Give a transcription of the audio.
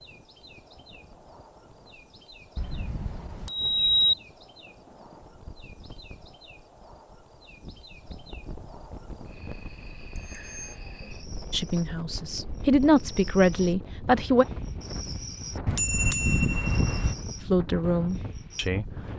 Shipping houses. He did not speak readily, but he flowed the room.